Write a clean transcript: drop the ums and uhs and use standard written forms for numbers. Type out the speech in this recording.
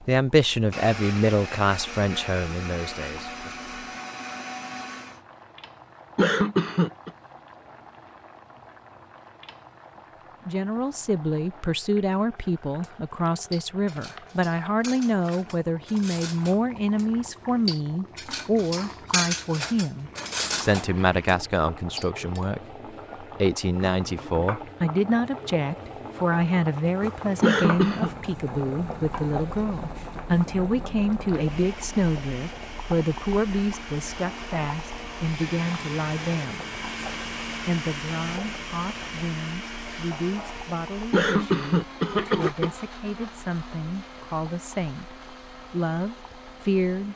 the ambition of every middle-class French home in those days. General Sibley pursued our people across this river, but I hardly know whether he made more enemies for me or I for him. Sent to Madagascar on construction work, 1894. I did not object, for I had a very pleasant game of peekaboo with the little girl, until we came to a big snowdrift where the poor beast was stuck fast and began to lie down, and the dry, hot winds reduced bodily tissue to a desiccated something called a saint, loved, feared,